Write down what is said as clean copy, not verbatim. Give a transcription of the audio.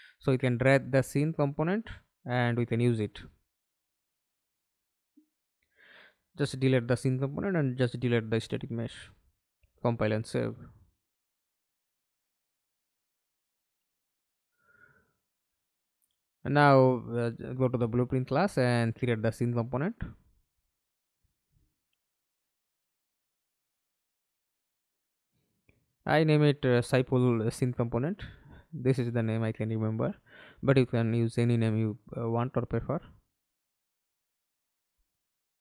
So we can drag the scene component and we can use it. Just delete the scene component and just delete the static mesh. Compile and save. And now go to the blueprint class and create the scene component. I name it Saiful scene component. This is the name I can remember, but you can use any name you want or prefer.